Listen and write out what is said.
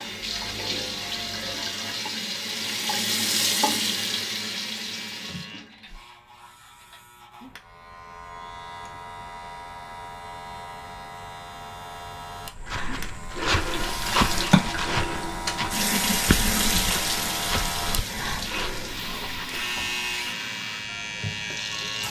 (no speech)